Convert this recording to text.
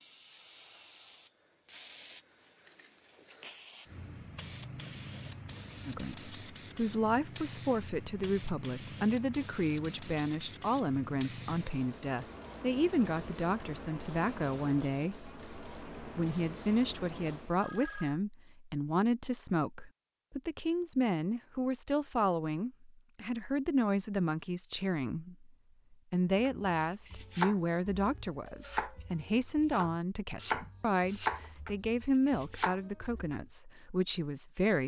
whose life was forfeit to the Republic under the decree which banished all immigrants on pain of death. They even got the doctor some tobacco one day when he had finished what he had brought with him and wanted to smoke. But the king's men, who were still following, had heard the noise of the monkeys cheering, and they at last knew where the doctor was, and hastened on to catch him. They gave him milk out of the coconuts, which he was very